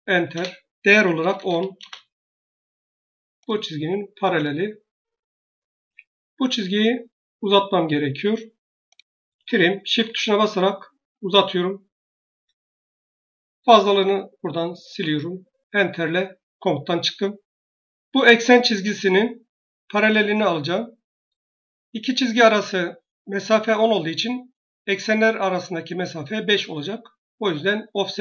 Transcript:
Enter. Değer olarak 10. Bu çizginin paraleli. Bu çizgiyi uzatmam gerekiyor. Trim. Shift tuşuna basarak uzatıyorum. Fazlalığını buradan siliyorum. Enter'le komuttan çıktım. Bu eksen çizgisinin paralelini alacağım. İki çizgi arası mesafe 10 olduğu için eksenler arasındaki mesafe 5 olacak. O yüzden offset